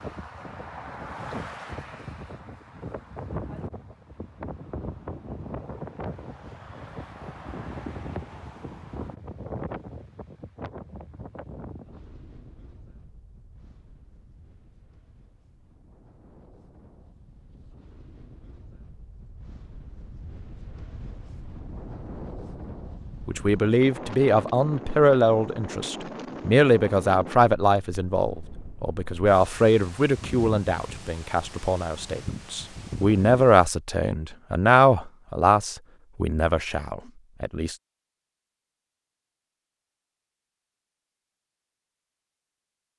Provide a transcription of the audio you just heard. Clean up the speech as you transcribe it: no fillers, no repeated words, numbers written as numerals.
which we believe to be of unparalleled interest, merely because our private life is involved, or because we are afraid of ridicule and doubt being cast upon our statements. We never ascertained, and now, alas, we never shall, at least.